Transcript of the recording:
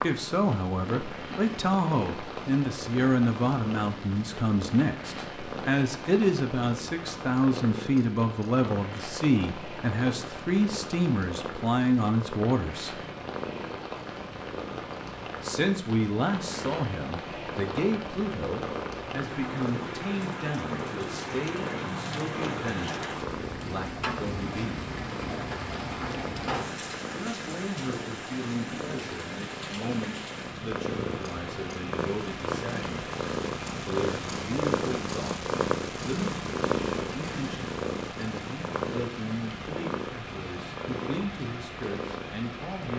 If so, however, Lake Tahoe in the Sierra Nevada mountains comes next, as it is about 6,000 feet above the level of the sea and has 3 steamers plying on its waters. Since we last saw him, the gay Pluto has become tamed down to a staid and sober Venator, black though he be. Do not blame her for feeling pleasure in its moment that Jupiter-wise has been devoted to sadness, for those beautiful thoughts, the mysteries, the ancient, and the half-broken Cleopatras who cling to his skirts and call him